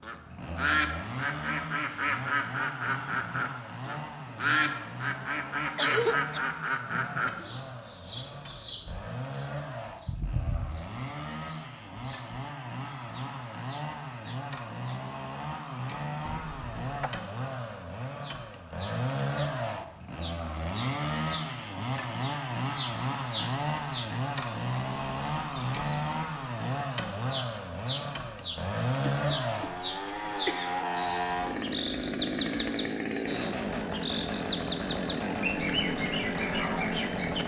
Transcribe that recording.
(no speech)